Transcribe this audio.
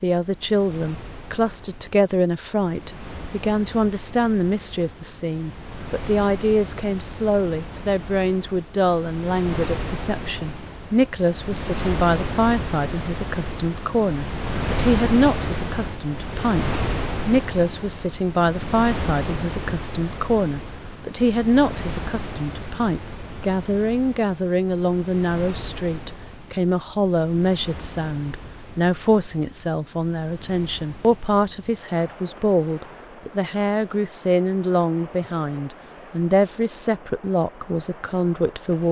The other children, clustered together in affright, began to understand the mystery of the scene, but the ideas came slowly, for their brains were dull and languid of perception. Nicholas was sitting by the fireside in his accustomed corner, but he had not his accustomed pipe. Nicholas was sitting by the fireside in his accustomed corner, but he had not his accustomed pipe. Gathering along the narrow street came a hollow, measured sound, now forcing itself on their attention. One part of his head was bald, but the hair grew thin and long behind, and every separate lock was a conduit for